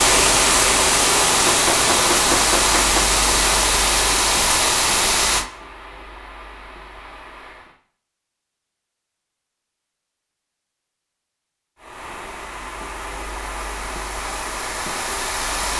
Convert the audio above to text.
(no speech)